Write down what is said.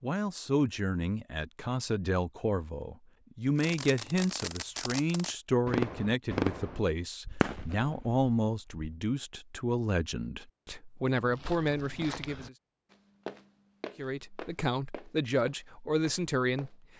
While sojourning at Casa del Corvo, you may get hints of the strange story connected with the place, now almost reduced to a legend. Whenever a poor man refused to give his curate, the count, the judge, or the centurion,